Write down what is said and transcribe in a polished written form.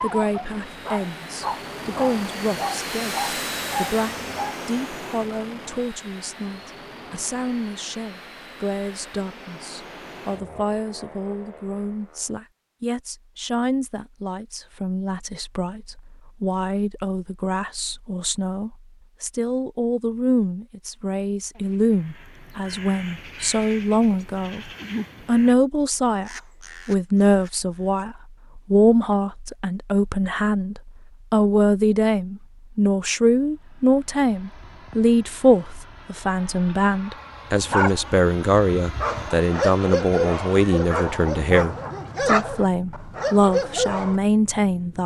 The grey path ends. The gaunt rocks gate. The black, deep, hollow, tortuous night, a soundless shell, glares darkness, while the fires of all grown slack. Yet shines that light from lattice bright, wide o'er the grass or snow. Still all the room its rays illume, as when, so long ago, a noble sire, with nerves of wire, warm heart and open hand, a worthy dame, nor shrew nor tame, lead forth the phantom band. As for Miss Berengaria, that indomitable old lady never turned a hair. Till flame, love shall maintain thy